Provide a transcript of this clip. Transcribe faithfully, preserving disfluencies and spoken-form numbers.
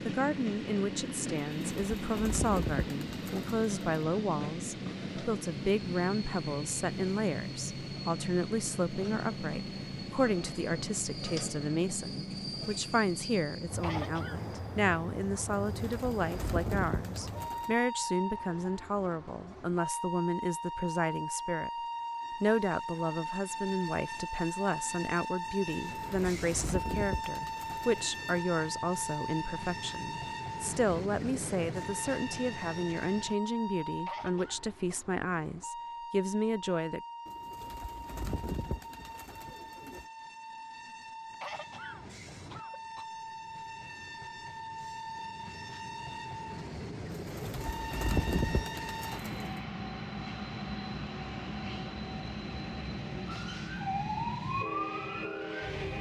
The garden in which it stands is a Provençal garden, enclosed by low walls, built of big round pebbles set in layers, alternately sloping or upright, according to the artistic taste of the mason, which finds here its only outlet. Now, in the solitude of a life like ours, marriage soon becomes intolerable unless the woman is the presiding spirit. No doubt the love of husband and wife depends less on outward beauty than on graces of character, which are yours also in perfection. Still, let me say that the certainty of having your unchanging beauty on which to feast my eyes gives me a joy that